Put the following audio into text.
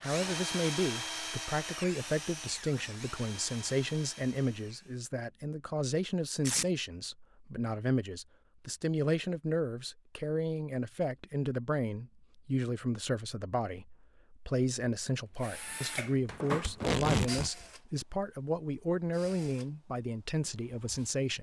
However this may be, the practically effective distinction between sensations and images is that in the causation of sensations, but not of images, the stimulation of nerves carrying an effect into the brain, usually from the surface of the body, plays an essential part. This degree of force or liveliness is part of what we ordinarily mean by the intensity of a sensation.